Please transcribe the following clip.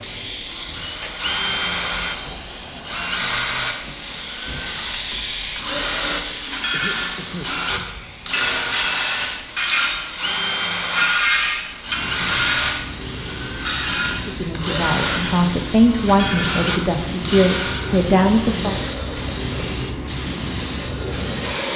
Cast a faint whiteness over the dusky field, peered down at the fox.